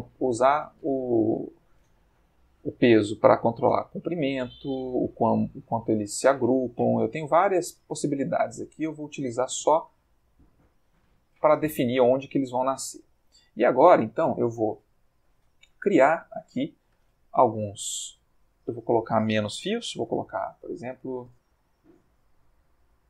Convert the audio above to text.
usar o peso para controlar comprimento, o quanto eles se agrupam. Eu tenho várias possibilidades aqui, eu vou utilizar só para definir onde que eles vão nascer. E agora, então, eu vou criar aqui alguns... Eu vou colocar menos fios, vou colocar, por exemplo,